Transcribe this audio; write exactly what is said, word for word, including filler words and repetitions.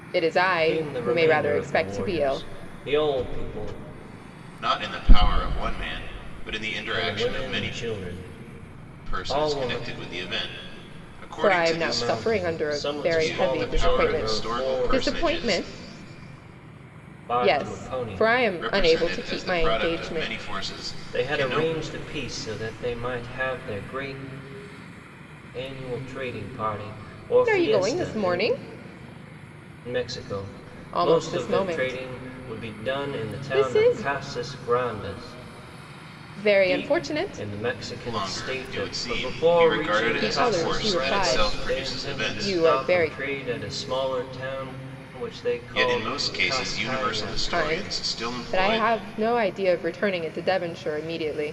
It is I who may rather expect to be ill. The old people. Not in the power of one man, but in the interaction of many children. Persons connected with the event. For I am now suffering under a very heavy disappointment. Disappointment? Yes, for I am unable to keep my engagement. They had arranged the peace so that they might have their great annual trading party. Or Where are you going this morning? In Mexico. Almost Most this of moment. The trading would be done in the town this of Casas Grandes. Very unfortunate. In the Mexican Longer, state of but before reaching the others, you are very trade at a smaller town which they call. Yet in most cases, universal historians still employ. But I have no idea of returning into Devonshire immediately.